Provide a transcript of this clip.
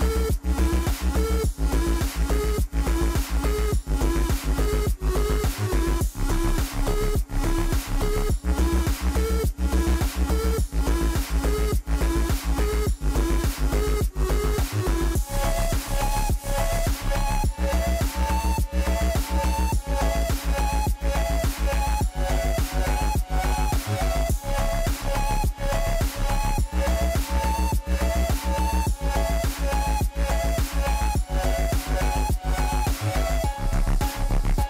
(no speech)